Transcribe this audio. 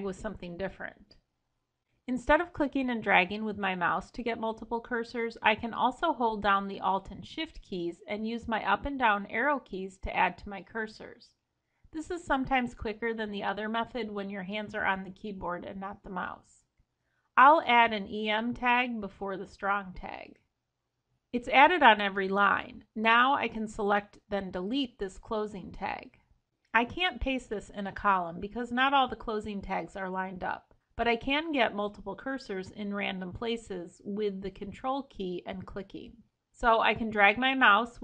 with something different. Instead of clicking and dragging with my mouse to get multiple cursors, I can also hold down the Alt and Shift keys and use my up and down arrow keys to add to my cursors. This is sometimes quicker than the other method when your hands are on the keyboard and not the mouse. I'll add an EM tag before the strong tag. It's added on every line. Now I can select then delete this closing tag. I can't paste this in a column because not all the closing tags are lined up, but I can get multiple cursors in random places with the Control key and clicking. So I can drag my mouse